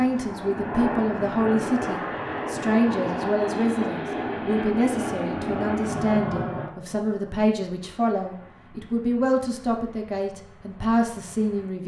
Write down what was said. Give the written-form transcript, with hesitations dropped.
Acquaintance with the people of the holy city, strangers as well as residents, will be necessary to an understanding of some of the pages which follow. It would be well to stop at the gate and pass the scene in review.